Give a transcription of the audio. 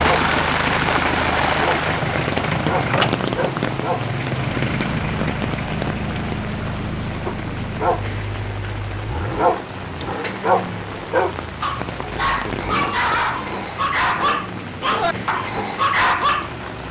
(no speech)